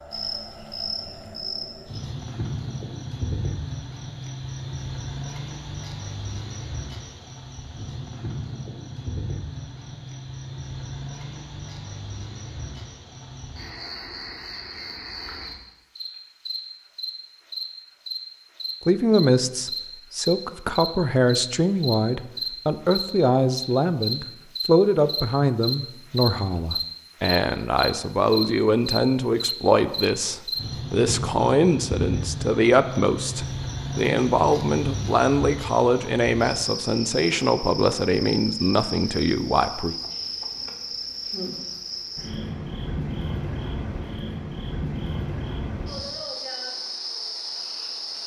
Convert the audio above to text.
Leaving the mists, silk of copper hair streaming wide, unearthly eyes lambent, floated up behind them, Norhala. And I suppose you intend to exploit this coincidence to the utmost. The involvement of Blandly College in a mess of sensational publicity means nothing to you, I presume.